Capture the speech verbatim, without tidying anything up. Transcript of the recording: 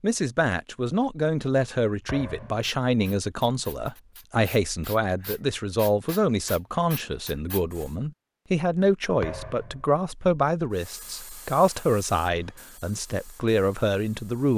Missus Bat was not going to let her retrieve it by shining as a consoler. I hasten to add that this resolve was only subconscious in the good woman. He had no choice but to grasp her by the wrists, cast her aside, and step clear of her into the room